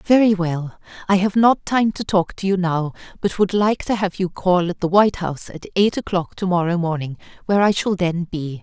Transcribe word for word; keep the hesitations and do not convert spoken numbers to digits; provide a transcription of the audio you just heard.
Very well. I have not time to talk to you now, but would like to have you call at the White House at eight o'clock tomorrow morning, where I shall then be.